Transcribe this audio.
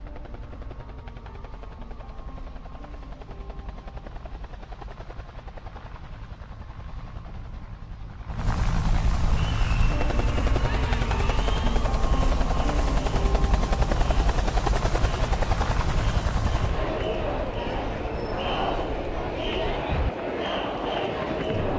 (no speech)